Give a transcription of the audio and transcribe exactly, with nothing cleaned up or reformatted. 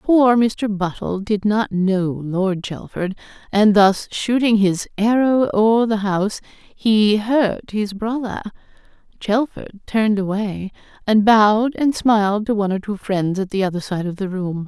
Poor Mister Buttle did not know Lord Chelford, and thus shooting his arrow o'er the house, he hurt his brother. Chelford turned away, and bowed and smiled to one or two friends at the other side of the room.